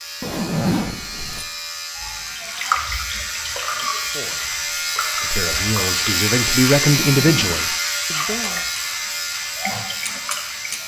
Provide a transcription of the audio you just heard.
A pair of mules deserving to be reckoned individually.